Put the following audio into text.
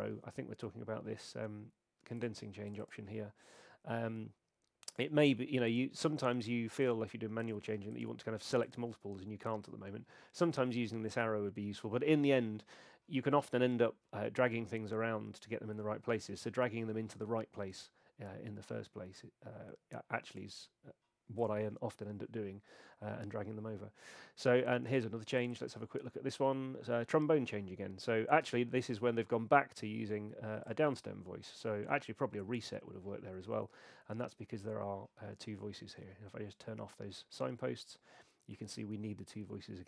I think we're talking about this condensing change option here. It may be, sometimes you feel if you're doing manual changing that you want to kind of select multiples and you can't at the moment. Sometimes using this arrow would be useful, but in the end, you can often end up dragging things around to get them in the right places. So dragging them into the right place in the first place actually is what I often end up doing and dragging them over. So, and here's another change. Let's have a quick look at this one. Trombone change again. So actually this is when they've gone back to using a downstem voice. So actually probably a reset would have worked there as well. And that's because there are two voices here. If I just turn off those signposts, you can see we need the two voices